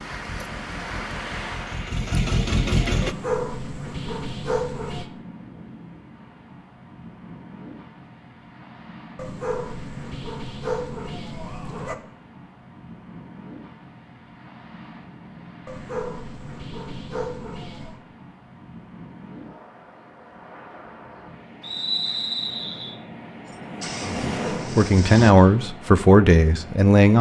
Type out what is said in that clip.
Working 10 hours for 4 days and laying